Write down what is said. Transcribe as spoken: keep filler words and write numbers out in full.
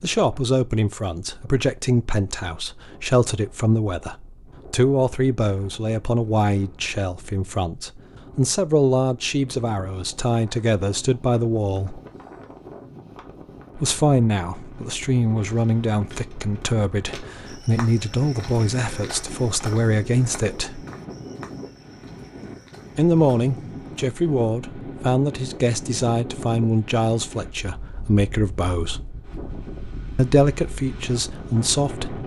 The shop was open in front, a projecting penthouse sheltered it from the weather. Two or three bows lay upon a wide shelf in front, and several large sheaves of arrows tied together stood by the wall. It was fine now, but the stream was running down thick and turbid, and it needed all the boys' efforts to force the wherry against it. In the morning, Geoffrey Ward found that his guest desired to find one Giles Fletcher, a maker of bows. Her delicate features and soft,